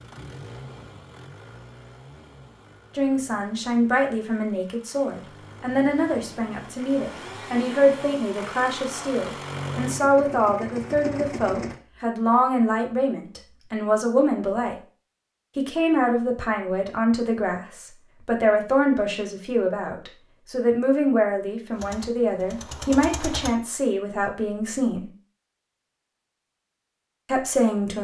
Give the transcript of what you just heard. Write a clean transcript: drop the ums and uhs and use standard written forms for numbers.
Spring sun shined brightly from a naked sword, and then another sprang up to meet it, and he heard faintly the clash of steel, and saw withal that the third of the folk had long and light raiment, and was a woman belike. He came out of the pine wood onto the grass, but there were thorn bushes a few about, so that moving warily from one to the other, he might perchance see without being seen. Kept saying to